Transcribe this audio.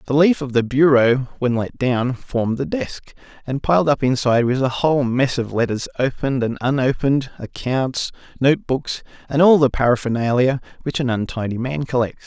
The leaf of the bureau, when let down, formed the desk, and piled up inside was a whole mess of letters, opened and unopened, accounts, notebooks, and all the paraphernalia which an untidy man collects.